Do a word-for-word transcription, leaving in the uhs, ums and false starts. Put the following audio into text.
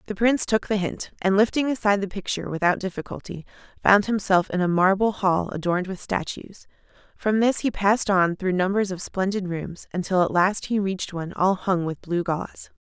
The prince took the hint, and lifting aside the picture without difficulty, found himself in a marble hall adorned with statues. From this he passed on through numbers of splendid rooms, until at last he reached one all hung with blue gauze.